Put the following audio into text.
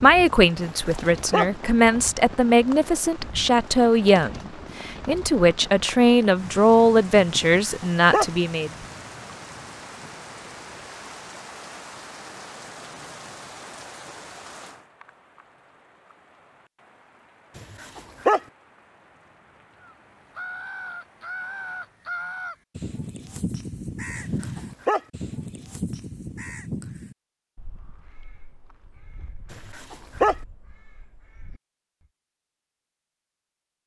My acquaintance with Ritzner commenced at the magnificent Chateau Yonne, into which a train of droll adventures not to be made.